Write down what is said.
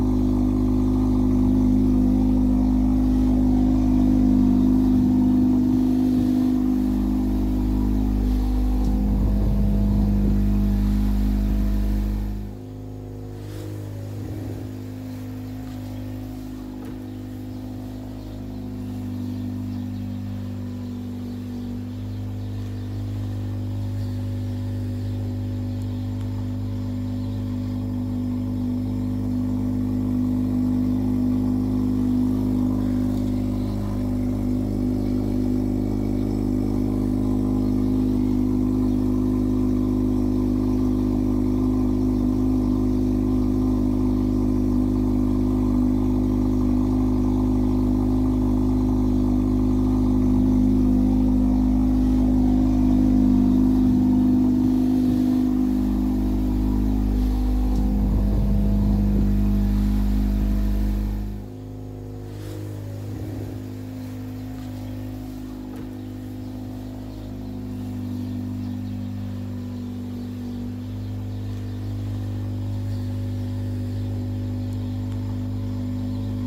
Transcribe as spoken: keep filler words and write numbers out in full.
(no speech)